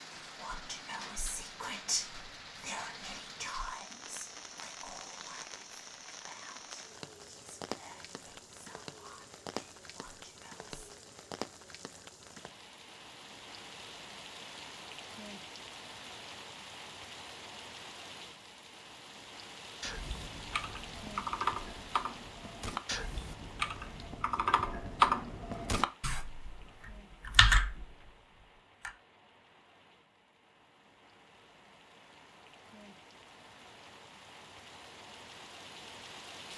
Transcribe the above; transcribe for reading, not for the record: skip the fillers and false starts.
Want to know a secret? There are many times when all my found is murdering someone. Want to know a